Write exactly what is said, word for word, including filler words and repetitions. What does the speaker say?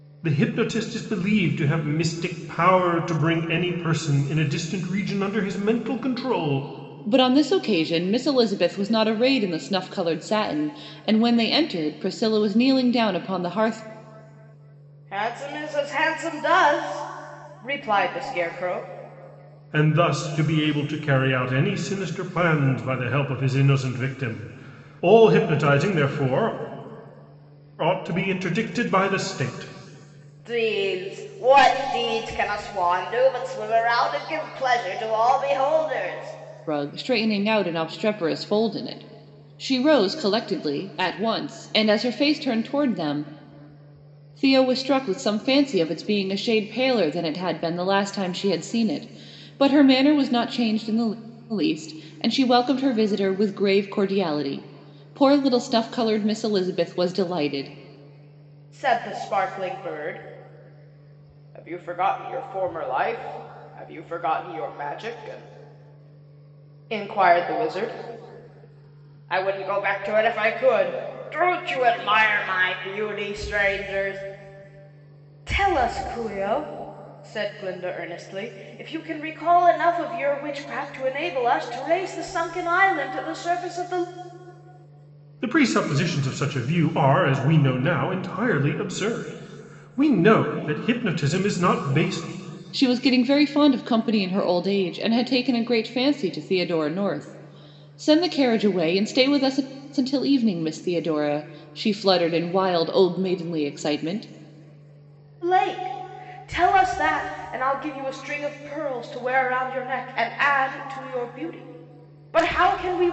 The hypnotist is believed to have mystic power to bring any person in a distant region under his mental control. But on this occasion, Miss Elizabeth was not arrayed in the snuff-colored satin, and when they entered, Priscilla was kneeling down upon the hearth. "Handsome is as handsome does," replied the Scarecrow. "And thus to be able to carry out any sinister plans by the help of his innocent victim. All hypnotizing, therefore, ought to be interdicted by the state." "Deeds? What deeds can a swan do but swim around and give pleasure to all beholders?" Rug, straightening out an obstreperous fold in it. She rose collectedly, at once, and as her face turned toward them, Theo was struck with some fancy of its being a shade paler than it had been the last time she had seen it. But her manner was not changed in the least, and she welcomed her visitor with grave cordiality. Poor little snuff-colored Miss Elizabeth was delighted. Said the sparkling bird, "Have you forgotten your former life? Have you forgotten your magic?" inquired the wizard. "I wouldn't go back to it if I could. Don't you admire my beauty, strangers?" "Tell us, Cleo," said Glinda earnestly, "if you can recall enough of your witchcraft to enable us to raise the sunken island to the surface of the..." The presuppositions of such a view are, as we know now, entirely absurd. We know that hypnotism is not based... She was getting very fond of company in her old age, and had taken a great fancy to Theodora North. "Send the carriage away, and stay with us until evening, Miss Theodora," she fluttered in wild, old maidenly excitement. "Lake, tell us that, and I'll give you a string of pearls to wear around your neck and add to your beauty. But how can we